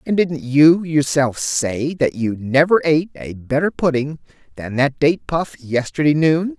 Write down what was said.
And didn't you yourself say that you never ate a better pudding than that date puff yesterday noon?